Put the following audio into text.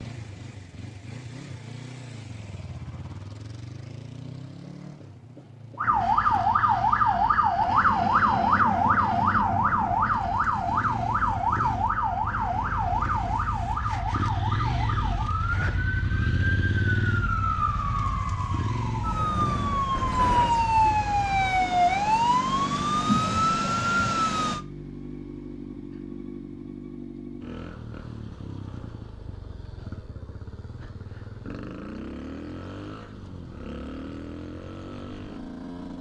(no speech)